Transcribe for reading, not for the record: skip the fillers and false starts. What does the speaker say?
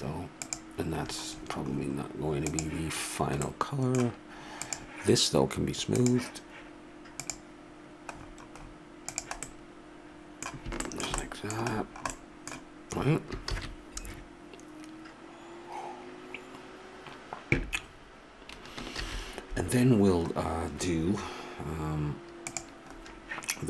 though, and that's probably not going to be the final color. This though can be smoothed. Just like that, right? And then we'll do